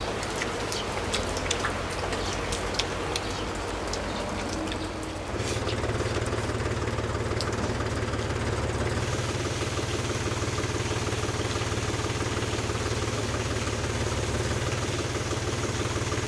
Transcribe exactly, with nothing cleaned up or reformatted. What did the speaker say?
(no speech)